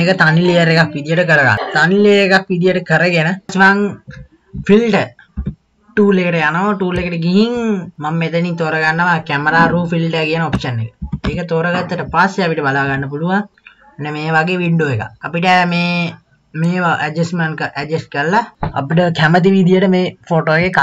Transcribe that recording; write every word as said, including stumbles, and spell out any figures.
මේක තනි ලේයර් එකක් විදියට කරගන්න. තනි ලේයර් එකක් විදියට කරගෙන මම ෆිල්ටර් tool එකට යනවා. tool එකට ගිහින් මම මෙතනින් තෝරගන්නවා camera raw filter කියන option එක. ඒක තෝරගත්තට පස්සේ අපිට බලා ගන්න පුළුවන් මෙන්න මේ වගේ window එකක්. අපිට මේ මේවා adjustment adjust කරලා අපිට කැමති විදියට මේ photo එකේ